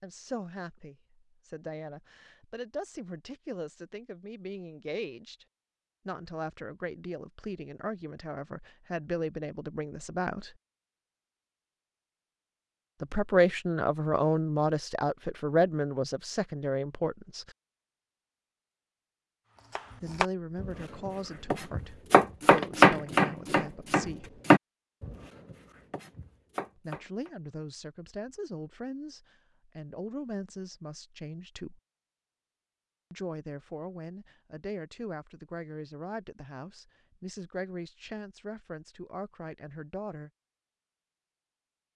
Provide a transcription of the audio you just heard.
I'm so happy, said Diana, but it does seem ridiculous to think of me being engaged. Not until after a great deal of pleading and argument, however, had Billy been able to bring this about. The preparation of her own modest outfit for Redmond was of secondary importance. Then Billy remembered her cause and took heart. Billy was smelling now with the lamp of the sea. Naturally, under those circumstances, old friends and old romances must change too. Joy, therefore, when, a day or two after the Gregorys arrived at the house, Mrs. Gregory's chance reference to Arkwright and her daughter